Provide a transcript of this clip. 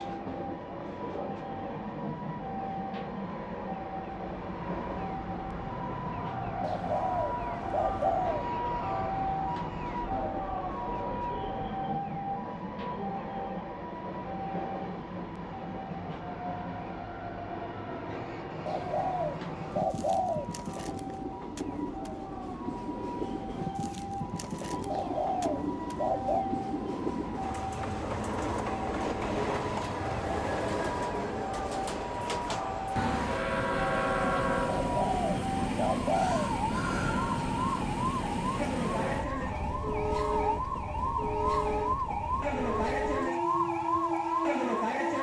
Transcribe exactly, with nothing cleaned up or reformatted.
(no speech)